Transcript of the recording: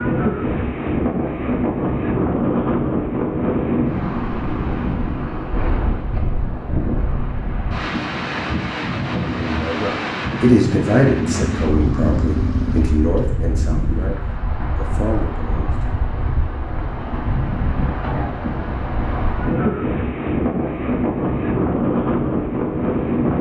It is divided, said Cohen promptly, into North and South America. The farmer proposed.